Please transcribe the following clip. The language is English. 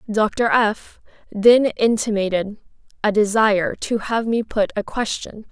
Dr. F. then intimated a desire to have me put a question.